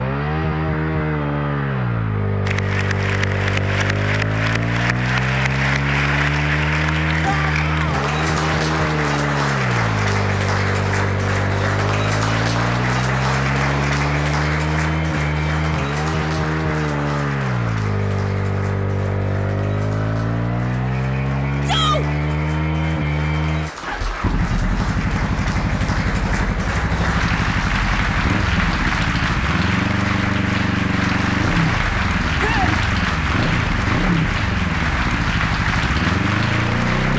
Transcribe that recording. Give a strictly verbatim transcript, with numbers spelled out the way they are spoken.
(no speech)